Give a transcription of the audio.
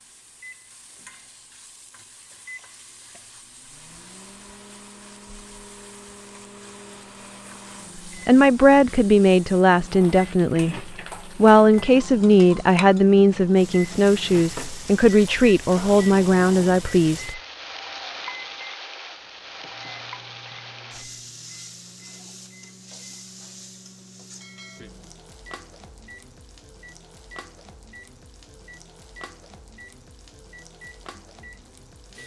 And my bread could be made to last indefinitely, while in case of need I had the means of making snowshoes and could retreat or hold my ground as I pleased.